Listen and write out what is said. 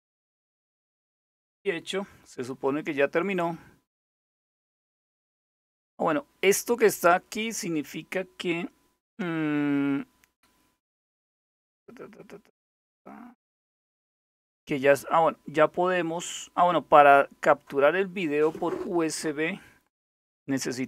Y hecho, se supone que ya terminó. Bueno, esto que está aquí significa que... que ya... bueno, ya podemos... bueno, para capturar el video por USB necesitamos